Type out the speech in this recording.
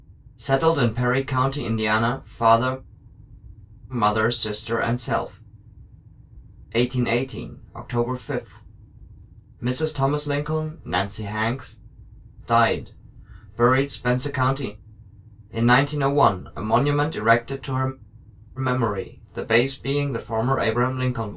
Settled in Perry County, Indiana, father, mother, sister, and self. 1818 October 5th. Mrs. Thomas Lincoln, Nancy Hanks, died. Buried Spencer County. In 1901, a monument erected to her memory, the base being the former Abraham Lincoln